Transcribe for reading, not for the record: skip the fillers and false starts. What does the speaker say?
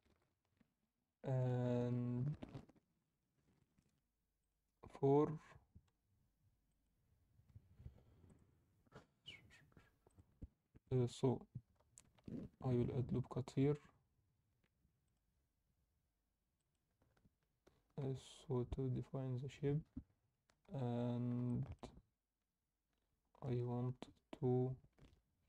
and for so I will add loop cut here. So to define the shape, and I want to